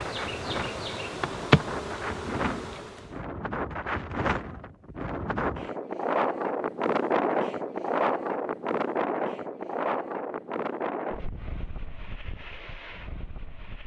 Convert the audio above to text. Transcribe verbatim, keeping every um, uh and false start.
(no speech)